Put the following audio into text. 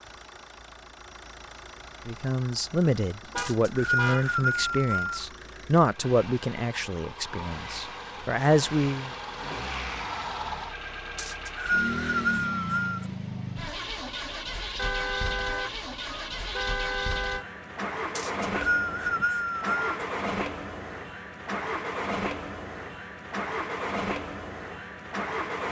becomes limited to what we can learn from experience, not to what we can actually experience. For as we